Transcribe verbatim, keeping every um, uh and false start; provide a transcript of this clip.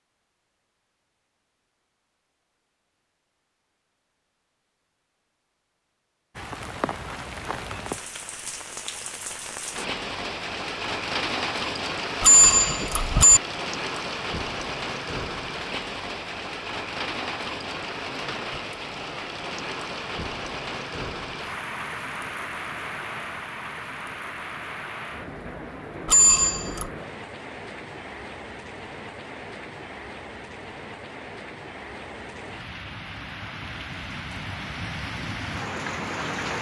(no speech)